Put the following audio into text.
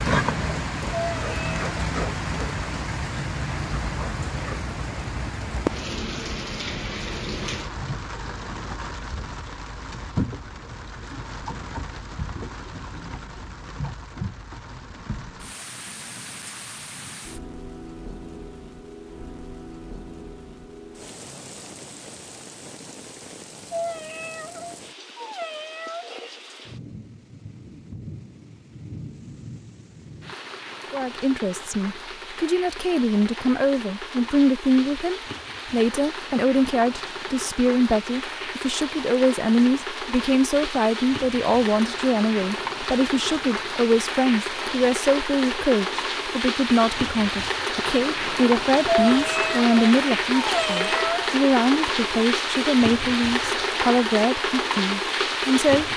Work interests me. Could you not cable him to come over and bring the thing with him? Later, when Odin carried the spear in battle, if he shook it over his enemies, he became so frightened that they all wanted to run away. But if he shook it over his friends, they were so filled with courage that they could not be conquered. A cave made of red beans around the middle of each tree, and around it we placed sugar maple leaves, colored red and green. And so